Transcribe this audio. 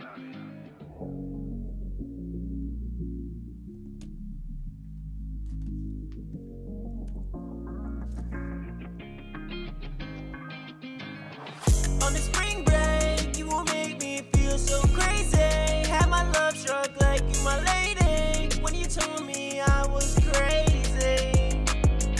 On the spring break, you will make me feel so crazy. Had my love struck like you my lady. When you told me I was crazy,